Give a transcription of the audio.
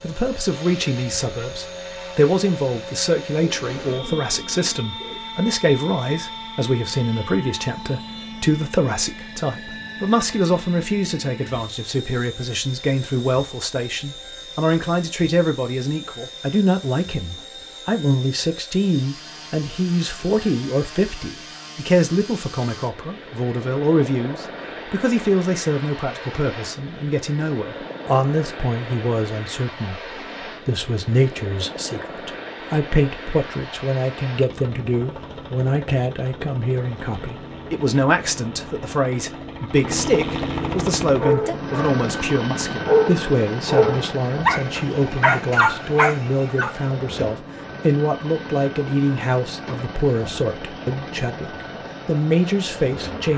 For the purpose of reaching these suburbs, there was involved the circulatory or thoracic system, and this gave rise, as we have seen in the previous chapter, to the thoracic type. But musculars often refuse to take advantage of superior positions gained through wealth or station, and are inclined to treat everybody as an equal. I do not like him. I'm only 16, and he's 40 or 50. He cares little for comic opera, vaudeville or reviews, because he feels they serve no practical purpose and get him nowhere. On this point he was uncertain. This was nature's secret. I paint portraits when I can get them to do. When I can't, I come here and copy. It was no accident that the phrase "big stick" was the slogan of an almost pure muscular. This way, said Miss Lawrence, and she opened the glass door, and Mildred found herself in what looked like an eating house of the poorer sort. Chadwick. The Major's face changed.